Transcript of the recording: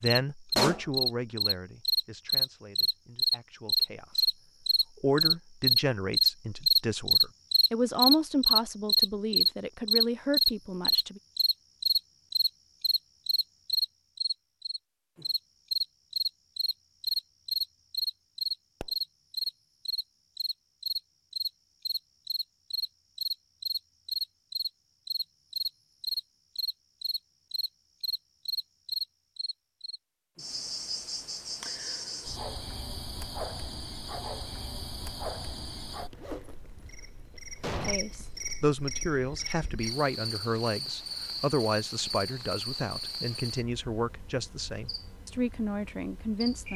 Then, virtual regularity is translated into actual chaos. Order degenerates into disorder. It was almost impossible to believe that it could really hurt people much to be. Those materials have to be right under her legs. Otherwise, the spider does without and continues her work just the same. Reconnoitering convinced them